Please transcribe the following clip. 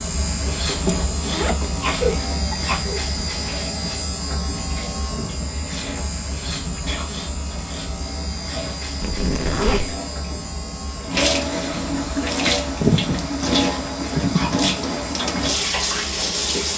(no speech)